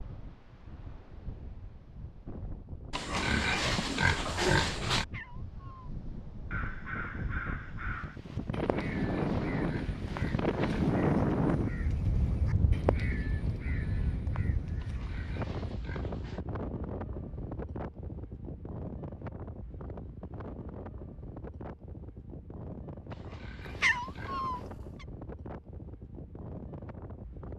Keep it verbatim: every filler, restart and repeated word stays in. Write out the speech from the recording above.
(no speech)